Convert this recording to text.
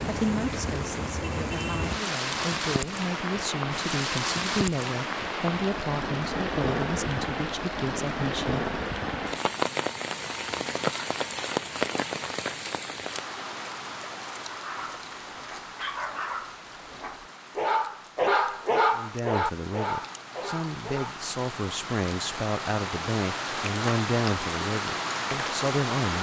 but in most cases with a high or low, a door may be assumed to be considerably lower than the apartment or buildings into which it gives admission. Run down to the river. Some big sulfur springs spout out of the bank and run down to the river. Southern Army